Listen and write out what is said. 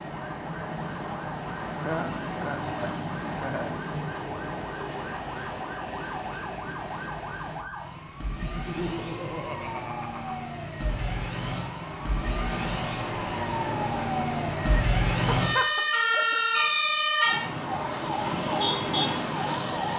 (no speech)